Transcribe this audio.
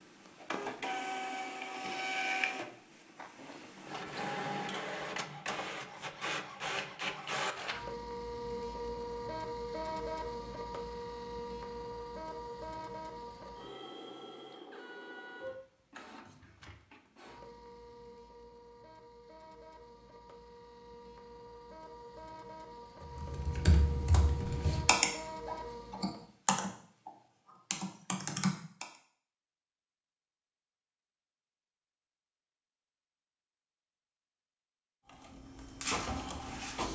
(no speech)